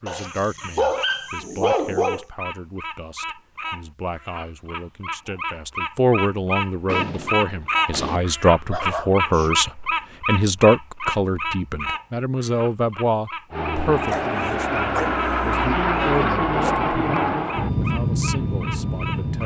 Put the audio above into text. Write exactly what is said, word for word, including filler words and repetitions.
It was a dark man. His black hair was powdered with dust, and his black eyes were looking steadfastly forward along the road before him. His eyes dropped before hers, and his dark color deepened. Mademoiselle Vaubois, perfect in her smile, was the ordinary stupid, without a single spot of intelligence.